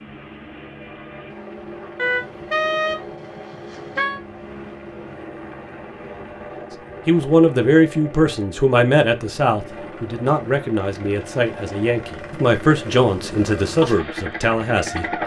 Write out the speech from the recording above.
He was one of the very few persons whom I met at the South who did not recognize me at sight as a Yankee. My first jaunts into the suburbs of Tallahassee